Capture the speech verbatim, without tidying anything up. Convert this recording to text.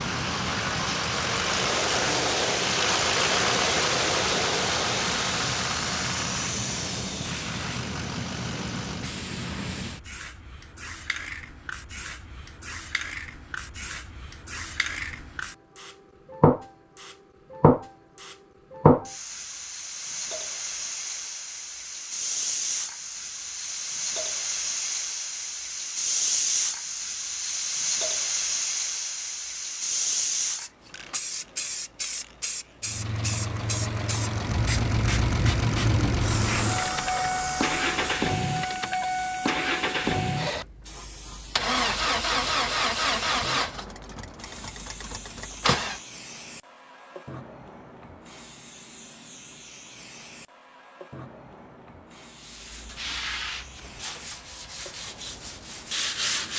(no speech)